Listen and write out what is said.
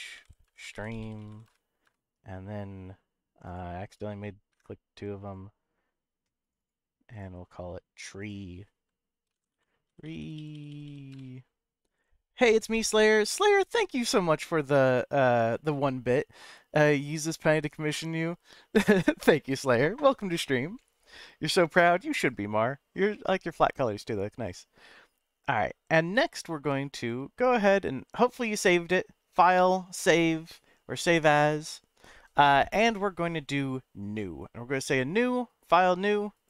stream, and then I accidentally clicked 2 of them, and we'll call it tree. Hey, it's me, Slayer. Slayer, thank you so much for the 1 bit. Use this penny to commission you. Thank you, Slayer. Welcome to stream. You're so proud. You should be, Mar. You're like your flat colors too. They look nice. All right, and next we're going to go ahead and hopefully you saved it. File, save, or save as. And we're going to do new. And we're going to say a new, file new,